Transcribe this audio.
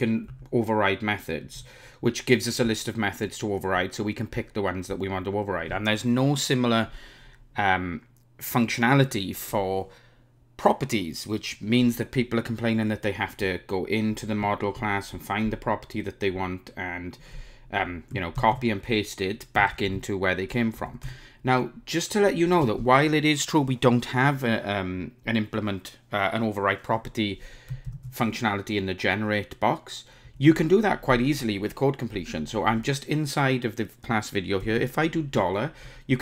can override methods, which gives us a list of methods to override, so we can pick the ones that we want to override. And there's no similar functionality for properties, which means that people are complaining that they have to go into the model class and find the property that they want and you know, copy and paste it back into where they came from. Now, just to let you know that while it is true we don't have an override property functionality in the generate box, you can do that quite easily with code completion. So I'm just inside of the class video here. If I do $, you can